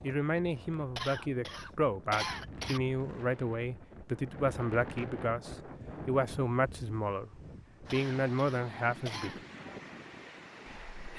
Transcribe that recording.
It reminded him of Blackie the Crow, but he knew right away that it wasn't Blackie because it was so much smaller, being not more than half as big.